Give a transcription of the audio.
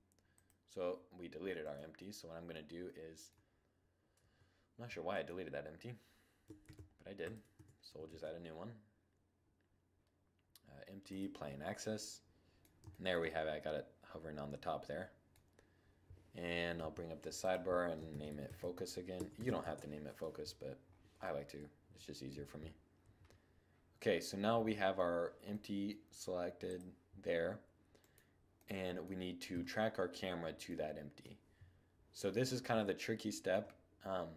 So we deleted our empty, so what I'm going to do is, I'm not sure why I deleted that empty, but I did. So we'll just add a new one. Empty plain access. And there we have it. I got it hovering on the top there. And I'll bring up the sidebar and name it focus again. You don't have to name it focus, but I like to. It's just easier for me. Okay, so now we have our empty selected there, and we need to track our camera to that empty. So this is kind of the tricky step.